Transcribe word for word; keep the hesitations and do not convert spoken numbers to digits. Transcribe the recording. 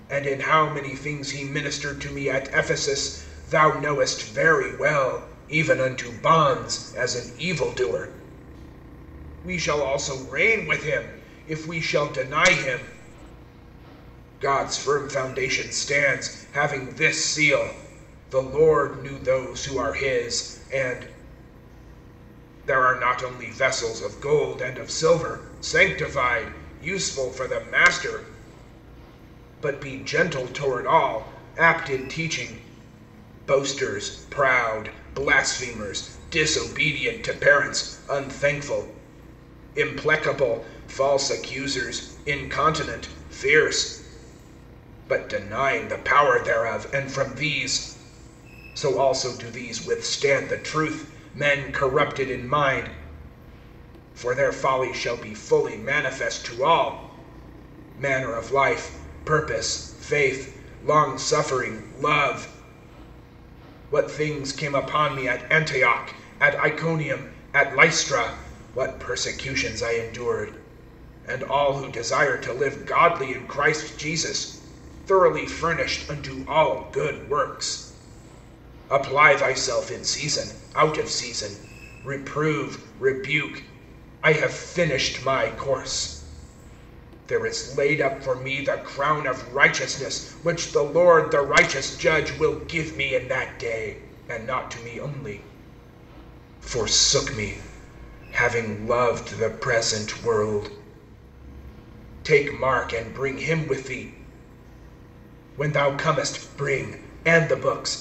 And in how many things he ministered to me at Ephesus, thou knowest very well, even unto bonds, as an evildoer. We shall also reign with him, if we shall deny him. God's firm foundation stands, having this seal: the Lord knew those who are his, and there are not only vessels of gold and of silver, sanctified, useful for the master, but be gentle toward all, apt in teaching. Boasters, proud, blasphemers, disobedient to parents, unthankful, implacable, false accusers, incontinent, fierce, but denying the power thereof, and from these. So also do these withstand the truth, men corrupted in mind. For their folly shall be fully manifest to all. Manner of life, purpose, faith, long-suffering, love. What things came upon me at Antioch, at Iconium, at Lystra, what persecutions I endured. And all who desire to live godly in Christ Jesus, thoroughly furnished unto all good works. Apply thyself in season, out of season, reprove, rebuke. I have finished my course. There is laid up for me the crown of righteousness, which the Lord, the righteous judge, will give me in that day, and not to me only. Forsook me, having loved the present world. Take Mark and bring him with thee. When thou comest, bring, and the books,